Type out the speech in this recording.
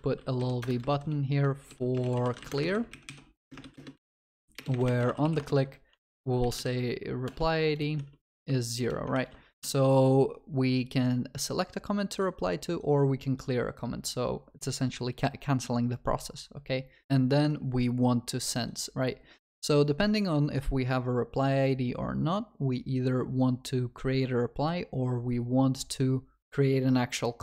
put a little V button here for clear, where on the click we'll say reply ID is 0, right? So we can select a comment to reply to, or we can clear a comment. So it's essentially canceling the process, okay? And then we want to send, right? So depending on if we have a reply ID or not, we either want to create a reply or we want to create an actual